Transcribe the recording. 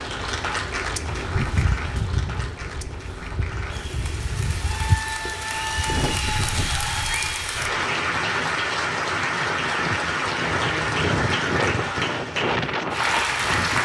(no speech)